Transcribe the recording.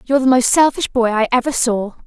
You're the most selfish boy I ever saw.